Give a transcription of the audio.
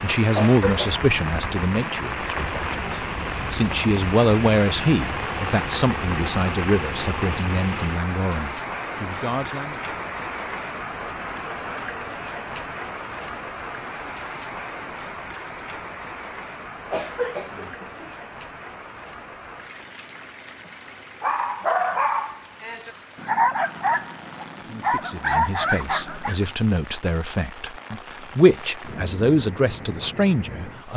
and she has more than a suspicion as to the nature of these reflections, since she is well aware as he of that something besides a river separating them from Llangorren. He regards Llangorren. Fixedly in his face, as if to note their effect, which, as those addressed to the stranger,